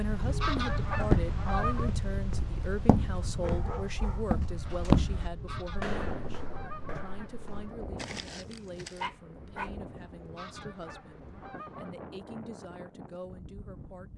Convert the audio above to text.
When her husband had departed, Molly returned to the Irving household where she worked as well as she had before her marriage, trying to find relief from the heavy labor from the pain of having lost her husband and the aching desire to go and do her part